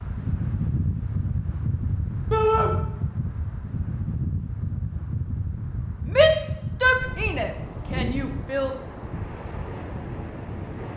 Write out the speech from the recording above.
Mr. Penis, can you fill...